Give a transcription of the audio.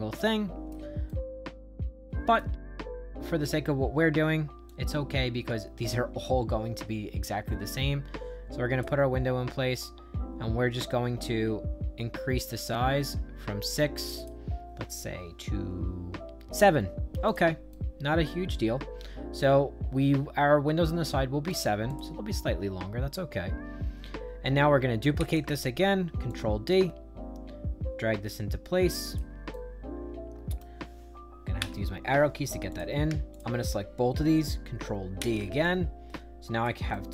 thing. But for the sake of what we're doing, it's okay because these are all going to be exactly the same. So we're going to put our window in place, and we're just going to increase the size from 6, let's say, to 7. Okay, not a huge deal. So our windows on the side will be 7, so they'll be slightly longer. That's okay. And now we're going to duplicate this again. Control D, drag this into place. I'm going to have to use my arrow keys to get that in. I'm going to select both of these. Control D again. So now I have